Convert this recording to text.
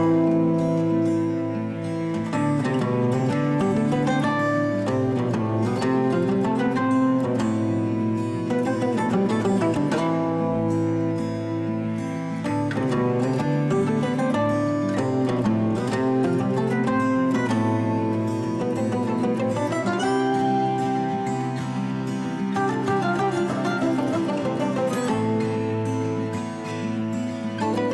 (no speech)